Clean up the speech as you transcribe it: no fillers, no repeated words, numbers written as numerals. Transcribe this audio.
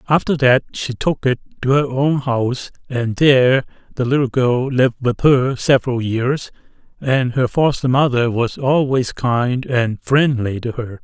After that, she took it to her own house, and there the little girl lived with her several years, and her foster mother was always kind and friendly to her.